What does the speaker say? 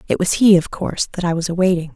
It was he, of course, that I was awaiting.